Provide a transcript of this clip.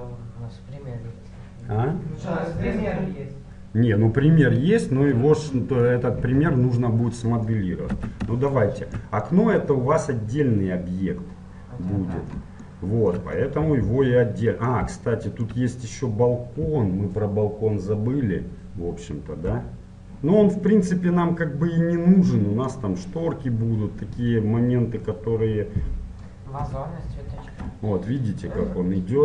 У нас пример есть. А? Пример есть. Не, ну пример есть, но его этот пример нужно будет смоделировать. Ну давайте. Окно это у вас отдельный объект будет. Вот, поэтому его и отдельно. А, кстати, тут есть еще балкон. Мы про балкон забыли, в общем-то, да? Но он, в принципе, нам как бы и не нужен. У нас там шторки будут, такие моменты, которые... Вазоны с цветочками. Вот, видите, как он идет.